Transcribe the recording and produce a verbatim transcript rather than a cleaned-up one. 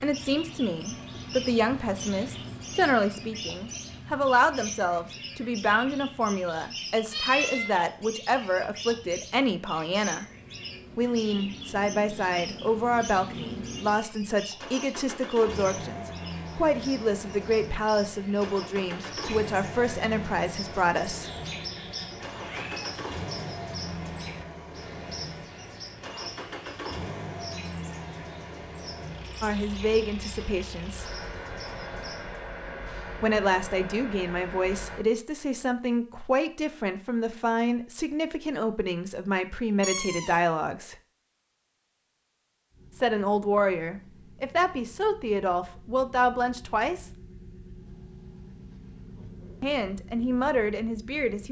And it seems to me that the young pessimists, generally speaking, have allowed themselves to be bound in a formula as tight as that which ever afflicted any Pollyanna. We lean side by side over our balcony, lost in such egotistical absorptions, quite heedless of the great palace of noble dreams to which our first enterprise has brought us. Are his vague anticipations. When at last I do gain my voice, it is to say something quite different from the fine, significant openings of my premeditated dialogues. Said an old warrior, "If that be so, Theodulf, wilt thou blench twice?" And, and he muttered in his beard as he